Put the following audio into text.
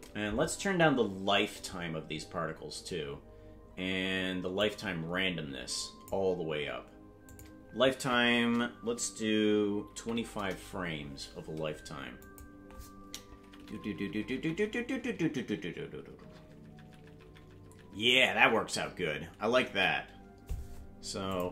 And let's turn down the lifetime of these particles, too. And the lifetime randomness all the way up. Lifetime, let's do 25 frames of a lifetime. Yeah, that works out good. I like that. So,